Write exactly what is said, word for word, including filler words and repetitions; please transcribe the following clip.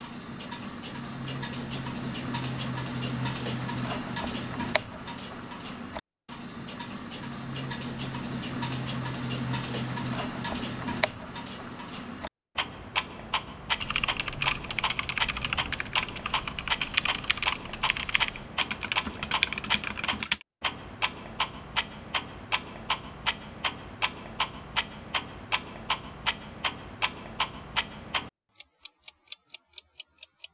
(no speech)